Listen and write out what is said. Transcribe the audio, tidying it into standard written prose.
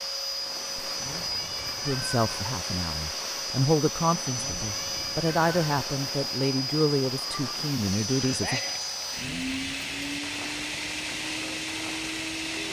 to himself for half an hour and hold a conference with her, but it either happened that Lady Julia was too keen in her duties as